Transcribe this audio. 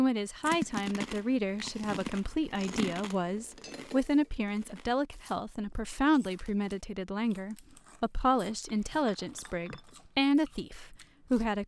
It is high time that the reader should have a complete idea was, with an appearance of delicate health and a profoundly premeditated languor, a polished, intelligent sprig, and a thief, who had a